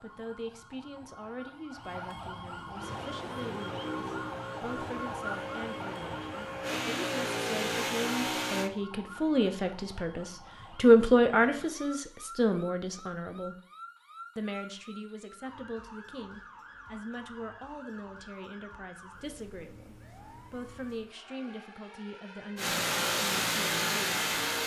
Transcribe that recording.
But though the expedients already used by Buckingham were sufficiently ingenious, both for himself and for the nation, it was necessary for him, ere he could fully effect his purpose, to employ artifices still more dishonorable. The marriage treaty was acceptable to the king, as much were all the military enterprises disagreeable, both from the extreme difficulty of the undertaking